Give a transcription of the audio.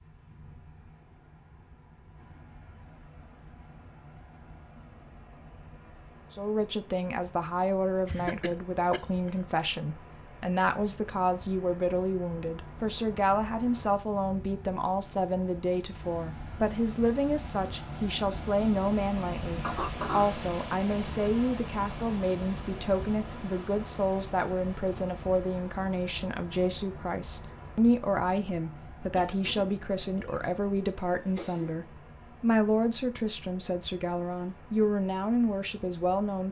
So rich a thing as the high order of knighthood without clean confession, and that was the cause ye were bitterly wounded. For Sir Galahad himself alone beat them all 7 the day to fore. But his living is such he shall slay no man lightly. Also I may say you the Castle of Maidens betokeneth the good souls that were in prison afore the incarnation of Jesu Christ. Me or I him, but that he shall be christened or ever we depart in sunder. My lord Sir Tristram, said Sir Galleron, your renown and worship is well known